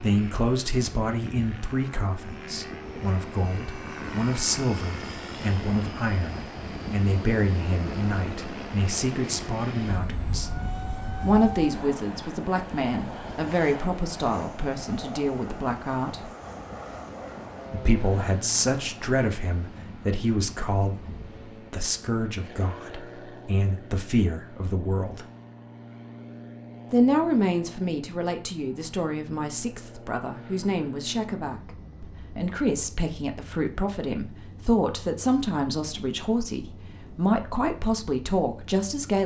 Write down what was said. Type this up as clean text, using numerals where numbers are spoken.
They enclosed his body in 3 coffins, one of gold, one of silver, and one of iron, and they buried him at night in a secret spot of the mountains. One of these wizards was a black man, a very proper style of person to deal with the black art. The people had such dread of him that he was called the Scourge of God and the Fear of the World. There now remains for me to relate to you the story of my 6th brother, whose name was Schacabac. And Chris, pecking at the fruit proffered him, thought that sometimes Osterbridge Hawsey might quite possibly talk just as gaily